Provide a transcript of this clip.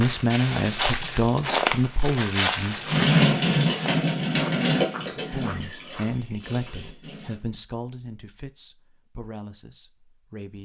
In this manner I have picked dogs from the polar regions, born and neglected, have been scalded into fits, paralysis, rabies,